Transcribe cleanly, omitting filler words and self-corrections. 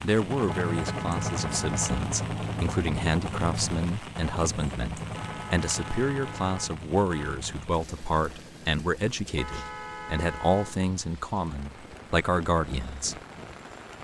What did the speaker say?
There were various classes of citizens, including handicraftsmen and husbandmen, and a superior class of warriors who dwelt apart and were educated and had all things in common, like our guardians.